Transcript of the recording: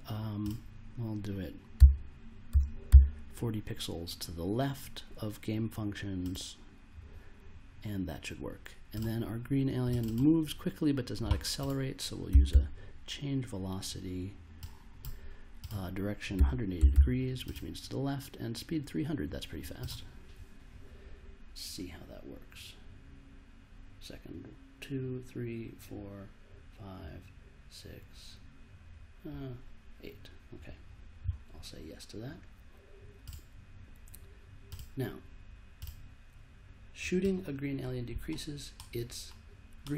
I'll do it 40 pixels to the left of game functions, and that should work. And then our green alien moves quickly but does not accelerate, so we'll use a change velocity direction 180 degrees, which means to the left, and speed 300. That's pretty fast. Let's see how that works. Second, 2, 3, 4, 5, 6, 8. Okay, I'll say yes to that. Now, shooting a green alien decreases its